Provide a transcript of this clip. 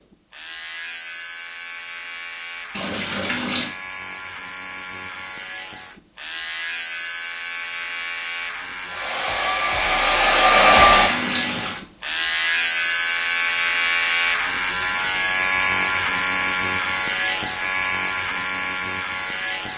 (no speech)